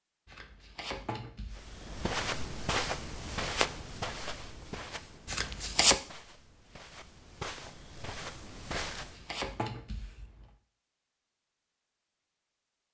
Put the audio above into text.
(no speech)